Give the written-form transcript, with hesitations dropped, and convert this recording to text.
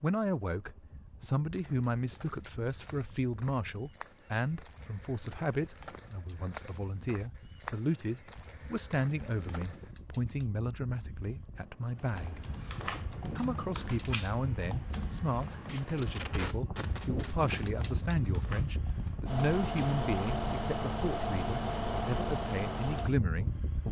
When I awoke, somebody whom I mistook at first for a field marshal, and, from force of habit, I was once a volunteer, saluted, was standing over me, pointing melodramatically at my bag. I come across people now and then, smart, intelligent people, who will partially understand your French, but no human being, except a thought reader, will ever obtain any glimmering of